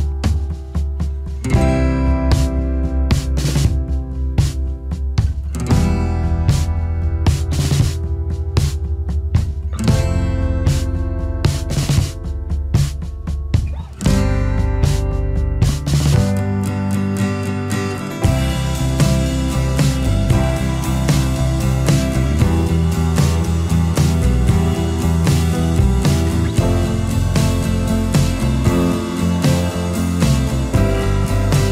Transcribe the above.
(no speech)